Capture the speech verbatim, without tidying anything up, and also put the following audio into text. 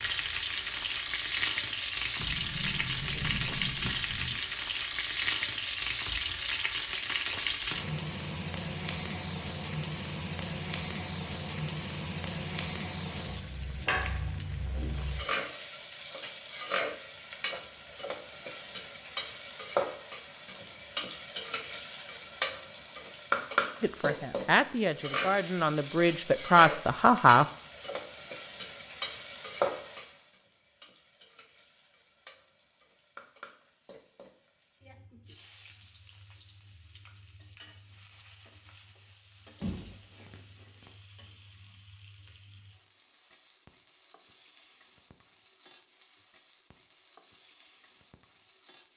firsthand at the edge of the garden on the bridge that crossed the Haha.